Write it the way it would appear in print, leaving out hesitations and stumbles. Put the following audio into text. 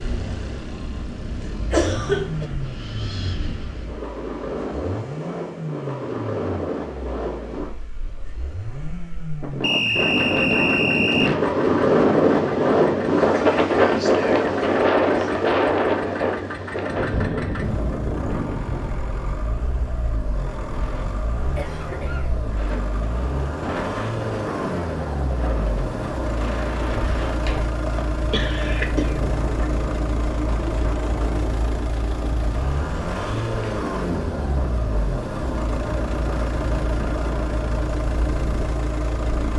(no speech)